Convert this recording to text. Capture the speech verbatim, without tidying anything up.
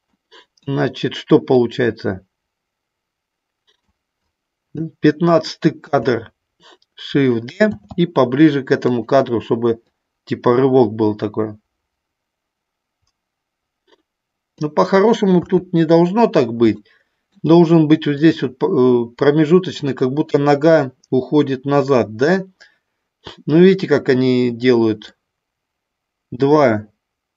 Значит, что получается? пятнадцатый кадр, Shift D и поближе к этому кадру, чтобы типа рывок был такой. Но по-хорошему тут не должно так быть. Должен быть вот здесь вот промежуточный, как будто нога уходит назад, да? Ну видите, как они делают? Два